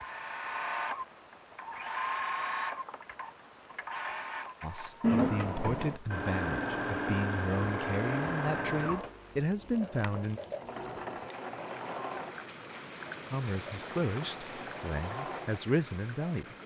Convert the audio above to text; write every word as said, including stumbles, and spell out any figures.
Of the important advantage of being her own carrier in that trade, it has been found in commerce has flourished, land has risen in value.